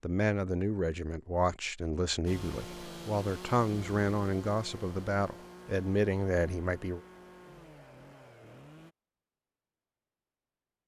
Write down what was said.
The men of the new regiment watched and listened eagerly, while their tongues ran on in gossip of the battle, admitting that he might be